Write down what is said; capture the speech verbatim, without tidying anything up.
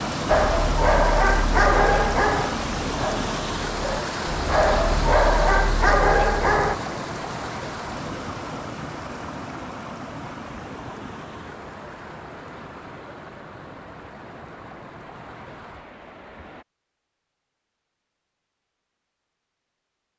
(no speech)